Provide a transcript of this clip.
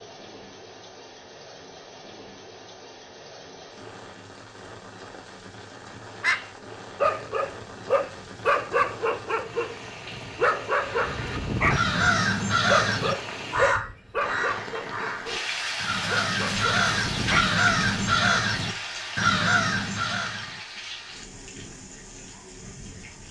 (no speech)